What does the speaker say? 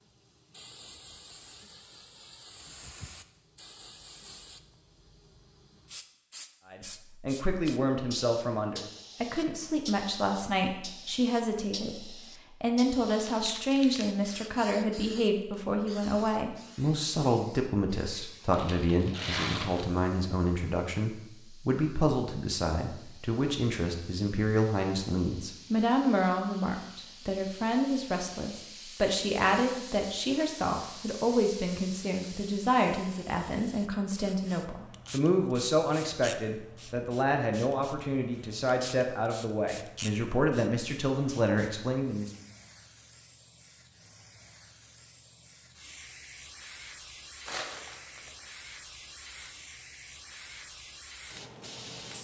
And quickly wormed himself from under. I couldn't sleep much last night. She hesitated, and then told us how strangely Mr. Cutter had behaved before he went away. Most subtle diplomatist, thought Vivian, as he recalled to mind his own introduction, would be puzzled to decide to which interest His Imperial Highness leans. Madame Merle remarked that her friend was restless, but she added that she herself had always been consumed with a desire to visit Athens and Constantinople. The move was so unexpected that the lad had no opportunity to sidestep out of the way. It is reported that Mr. Tilden's letter explaining the mystery